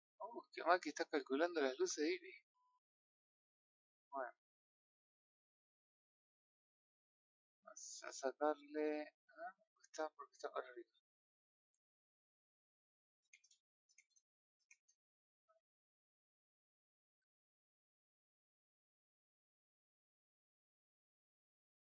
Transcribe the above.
Oh, que Maki está calculando las luces de Iris. Bueno. Vamos a sacarle... porque está para arriba.